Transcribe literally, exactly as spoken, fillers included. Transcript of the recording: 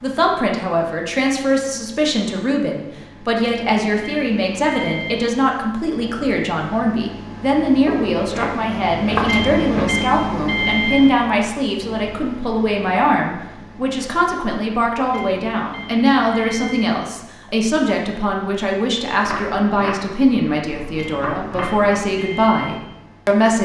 The thumbprint, however, transfers the suspicion to Reuben, but yet, as your theory makes evident, it does not completely clear John Hornby. Then the near wheel struck my head, making a dirty little scalp wound, and pinned down my sleeve so that I couldn't pull away my arm, which is consequently barked all the way down. And now there is something else, a subject upon which I wish to ask your unbiased opinion, my dear Theodora, before I say goodbye. A message